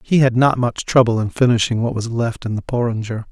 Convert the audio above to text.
He had not much trouble in finishing what was left in the porringer.